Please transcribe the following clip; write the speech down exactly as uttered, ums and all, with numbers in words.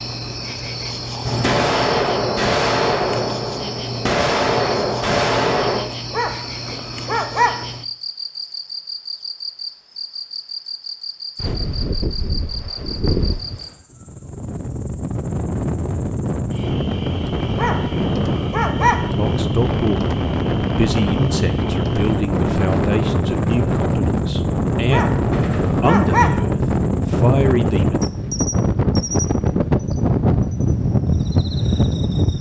Not dot org. Busy insects are building the foundations of new continents. And, under the earth, fiery demon.